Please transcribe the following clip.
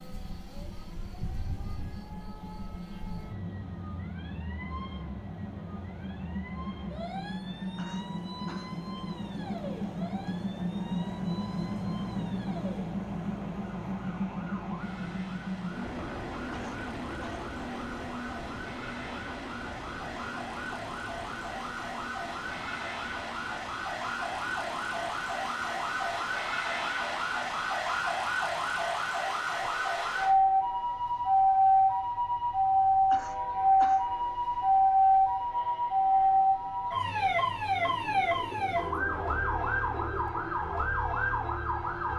(no speech)